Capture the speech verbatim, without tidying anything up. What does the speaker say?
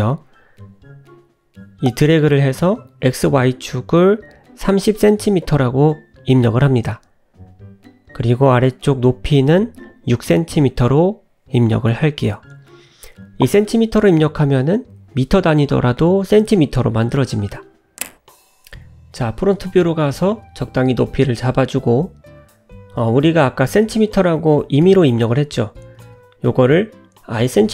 이 드래그를 해서 엑스 와이축을 삼십 센티미터라고 입력을 합니다. 그리고 아래쪽 높이는 육 센티미터로 입력을 할게요. 이 센티미터로 입력하면은 미터 단위더라도 센티미터로 만들어집니다. 자, 프론트 뷰로 가서 적당히 높이를 잡아주고 어, 우리가 아까 센티미터라고 임의로 입력을 했죠. 요거를 아예 센티미터